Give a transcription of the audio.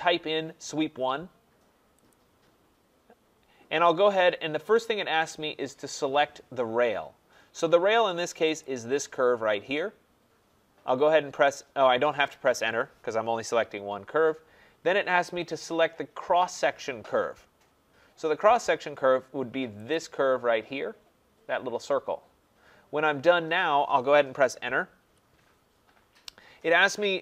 type in sweep 1. And I'll go ahead, and the first thing it asks me is to select the rail. So the rail in this case is this curve right here. I'll go ahead and press, oh, I don't have to press enter because I'm only selecting one curve. Then it asks me to select the cross-section curve. So the cross-section curve would be this curve right here, that little circle. When I'm done now, I'll go ahead and press enter. It asks me